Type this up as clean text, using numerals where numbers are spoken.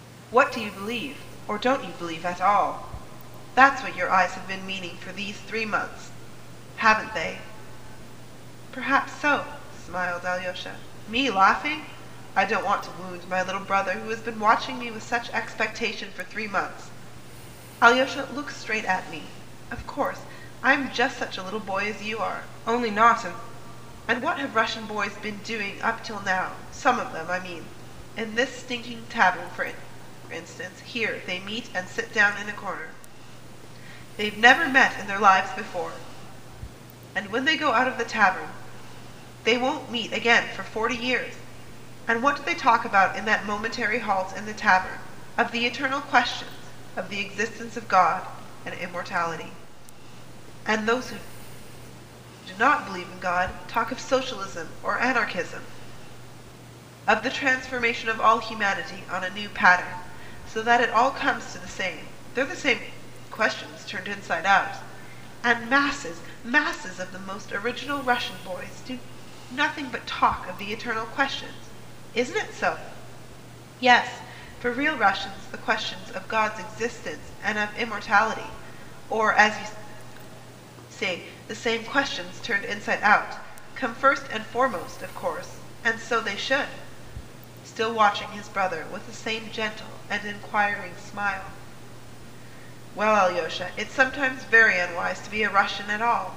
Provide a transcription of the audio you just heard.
What do you believe, or don't you believe at all? That's what your eyes have been meaning for these 3 months. Haven't they?" "Perhaps so," smiled Alyosha. "Me laughing? I don't want to wound my little brother who has been watching me with such expectation for 3 months. Alyosha, look straight at me. Of course, I am just such a little boy as you are, only not an... And what have Russian boys been doing up till now? Some of them, I mean. In this stinking tavern, for instance, here they meet and sit down in a corner. They've never met in their lives before. And when they go out of the tavern, they won't meet again for 40 years. And what do they talk about in that momentary halt in the tavern? Of the eternal questions, of the existence of God and immortality. And those who do not believe in God talk of socialism or anarchism, of the transformation of all humanity on a new pattern, so that it all comes to the same. They're the same questions turned inside out. And masses of the most original Russian boys do nothing but talk of the eternal questions. Isn't it so? Yes, for real Russians, the questions of God's existence and of immortality, or, as you say, the same questions turned inside out, come first and foremost, of course, and so they should. Still watching his brother with the same gentle and inquiring smile. Well, Alyosha, it's sometimes very unwise to be a Russian at all.